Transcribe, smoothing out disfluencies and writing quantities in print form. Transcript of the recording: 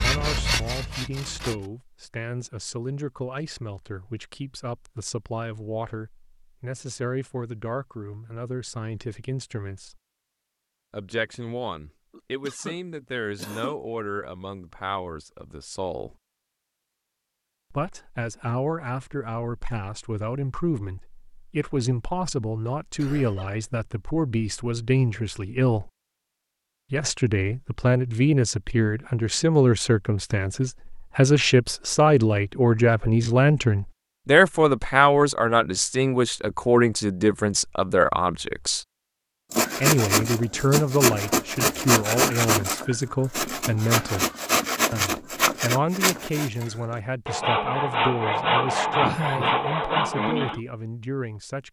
On our small heating stove stands a cylindrical ice melter which keeps up the supply of water necessary for the darkroom and other scientific instruments. Objection 1. It would seem that there is no order among the powers of the soul. But as hour after hour passed without improvement, it was impossible not to realize that the poor beast was dangerously ill. Yesterday, the planet Venus appeared under similar circumstances as a ship's sidelight or Japanese lantern. Therefore, the powers are not distinguished according to the difference of their objects. Anyway, the return of the light should cure all ailments, physical and mental. And on the occasions when I had to step out of doors, I was struck with the impossibility of enduring such